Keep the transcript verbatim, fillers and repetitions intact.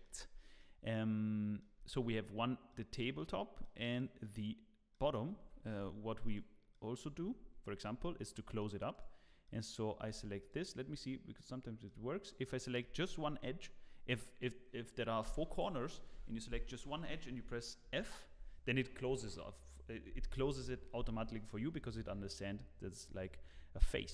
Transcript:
Um, so we have one, the tabletop, and the bottom. Uh, what we also do, for example, is to close it up. And so I select this. Let me see, because sometimes it works. If I select just one edge, if, if, if there are four corners and you select just one edge and you press F, then it closes off. It closes it automatically for you because it understands that's like a face.